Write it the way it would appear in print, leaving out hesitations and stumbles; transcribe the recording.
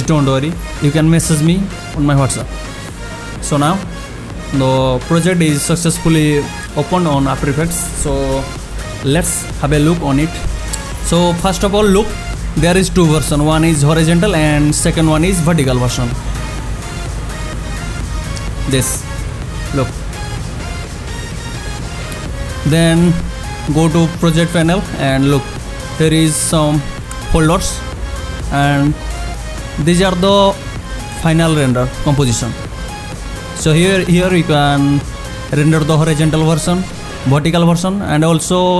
don't worry, you can message me on my WhatsApp. So now the project is successfully opened on After Effects. So let's have a look on it. So first of all, look, there is two versions. One is horizontal and second one is vertical version. This, look. Then go to project panel and look, there is some folders and these are the final render composition. So here you can render the horizontal version, vertical version, and also